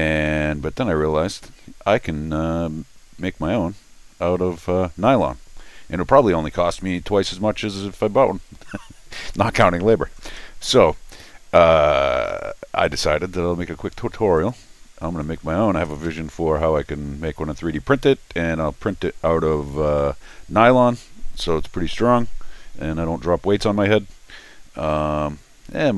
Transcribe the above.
But then I realized I can make my own out of nylon. And it'll probably only cost me twice as much as if I bought one, not counting labor. So I decided that I'll make a quick tutorial. I'm going to make my own. I have a vision for how I can make one and 3D print it, and I'll print it out of nylon, so it's pretty strong, and I don't drop weights on my head. And